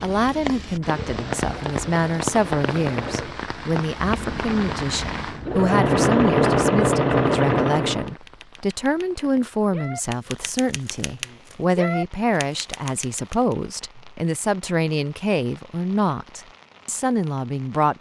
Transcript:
Aladdin had conducted himself in this manner several years, when the African magician, who had for some years dismissed him from his recollection, determined to inform himself with certainty whether he perished, as he supposed, in the subterranean cave or not. His son-in-law being brought